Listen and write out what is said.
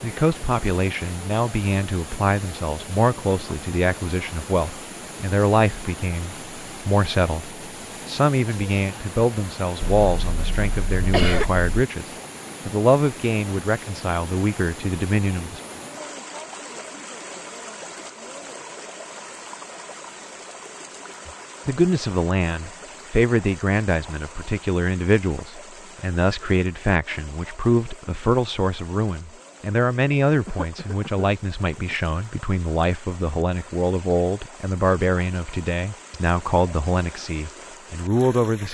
The coast population now began to apply themselves more closely to the acquisition of wealth, and their life became more settled. Some even began to build themselves walls on the strength of their newly acquired riches, but the love of gain would reconcile the weaker to the dominion of the The goodness of the land favored the aggrandizement of particular individuals, and thus created faction, which proved a fertile source of ruin. And there are many other points in which a likeness might be shown between the life of the Hellenic world of old and the barbarian of today, now called the Hellenic Sea, and ruled over the